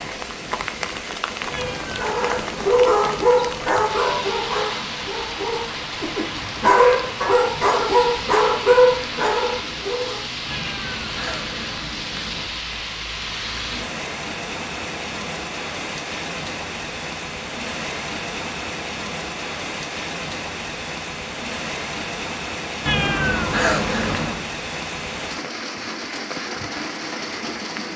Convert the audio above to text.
(no speech)